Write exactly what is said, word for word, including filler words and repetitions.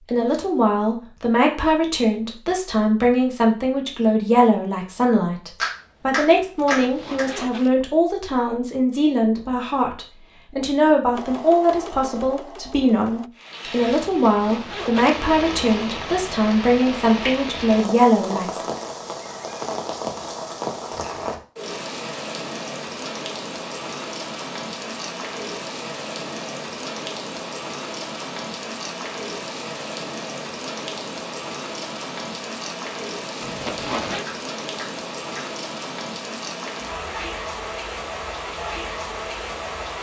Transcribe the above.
In a little while the magpie returned, this time bringing something which glowed yellow like sunlight. By the next morning he was to have learnt all the towns in Zealand by heart, and to know about them all that is possible to be known. In a little while the magpie returned, this time bringing something which glowed yellow like sunlight.